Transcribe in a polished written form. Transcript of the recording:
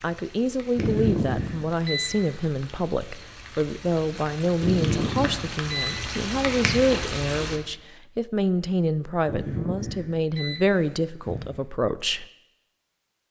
I could easily believe that from what I had seen of him in public, for though by no means a harsh-looking man, he had a reserved air which, if maintained in private, must have made him very difficult of approach.